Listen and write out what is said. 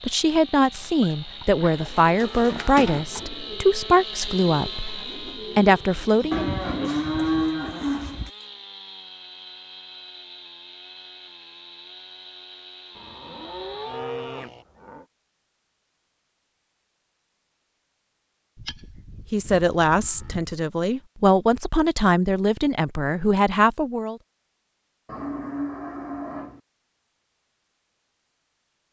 but she had not seen that where the fire burnt brightest 2 sparks flew up, and after floating he said at last, tentatively. Well, once upon a time there lived an emperor who had half a world.